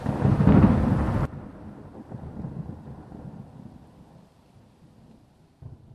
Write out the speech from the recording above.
(no speech)